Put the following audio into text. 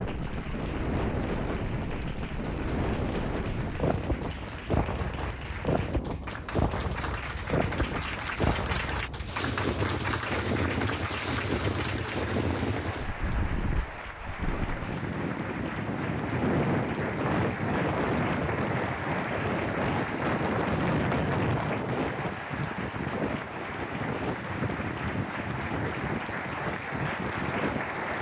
(no speech)